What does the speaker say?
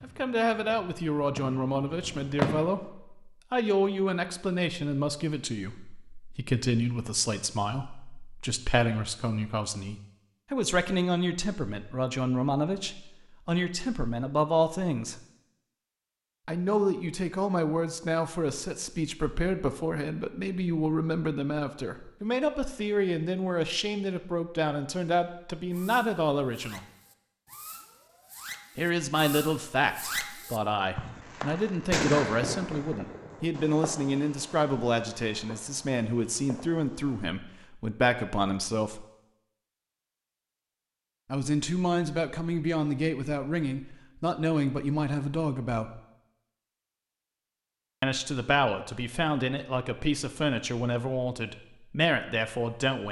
I've come to have it out with you, Rodion Romanovich, my dear fellow. I owe you an explanation and must give it to you," he continued with a slight smile, just patting Raskolnikov's knee. "I was reckoning on your temperament, Rodion Romanovich. On your temperament above all things." "I know that you take all my words now for a set speech prepared beforehand, but maybe you will remember them after. You made up a theory and then were ashamed that it broke down and turned out to be not at all original. Here is my little fact, thought I, and I didn't think it over. I simply wouldn't." He had been listening in indescribable agitation as this man who had seen through and through him went back upon himself. "I was in two minds about coming beyond the gate without ringing, not knowing but you might have a dog about." Vanished to the bower, to be found in it like a piece of furniture whenever wanted. Merit, therefore, don't win.